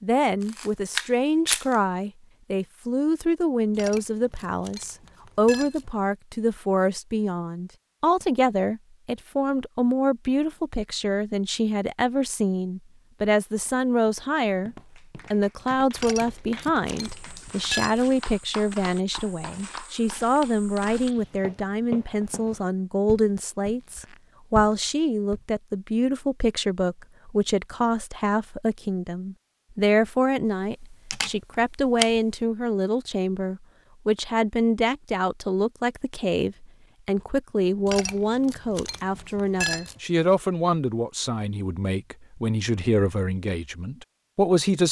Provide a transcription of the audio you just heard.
Then, with a strange cry, they flew through the windows of the palace, over the park to the forest beyond. Altogether, it formed a more beautiful picture than she had ever seen. But as the sun rose higher, and the clouds were left behind, the shadowy picture vanished away. She saw them writing with their diamond pencils on golden slates, while she looked at the beautiful picture book which had cost half a kingdom. Therefore at night she crept away into her little chamber, which had been decked out to look like the cave, and quickly wove one coat after another. She had often wondered what sign he would make when he should hear of her engagement. What was he to